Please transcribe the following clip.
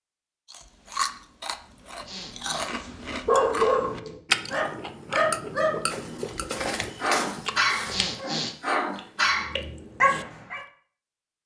(no speech)